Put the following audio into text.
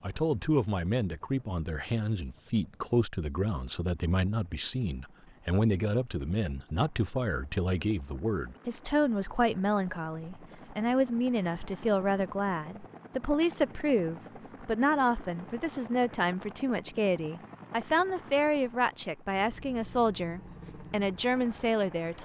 I told 2 of my men to creep on their hands and feet close to the ground so that they might not be seen, and when they got up to the men, not to fire till I gave the word." His tone was quite melancholy, and I was mean enough to feel rather glad. The police approve, but not often, for this is no time for too much gaiety. I found the ferry of Ratchik by asking a soldier, and a German sailor there